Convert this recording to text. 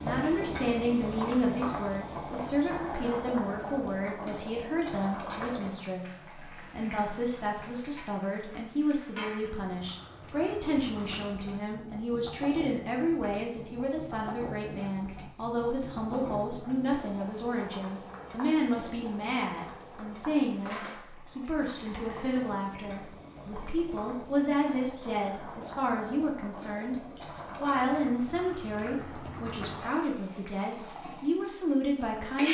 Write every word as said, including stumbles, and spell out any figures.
Not understanding the meaning of these words, the servant repeated them word for word as he had heard them to his mistress, and thus his theft was discovered, and he was severely punished. Great attention was shown to him, and he was treated in every way as if he were the son of a great man, although his humble host knew nothing of his origin. "The man must be mad," and saying this, he burst into a fit of laughter. With people was as if dead, as far as you were concerned, while in the cemetery, which is crowded with the dead, you were saluted by kind